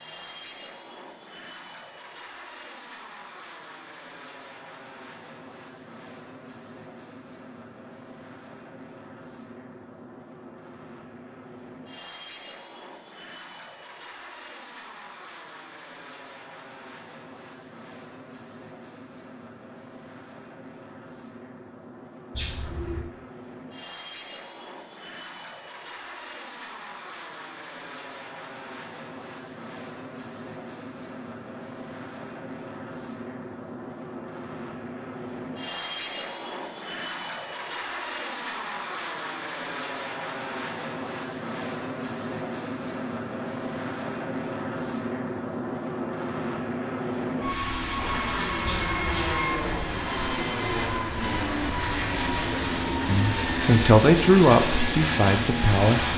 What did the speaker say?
until they drew up beside the palace